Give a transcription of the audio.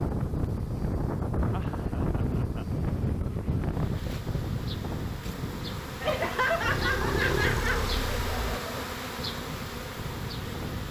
(no speech)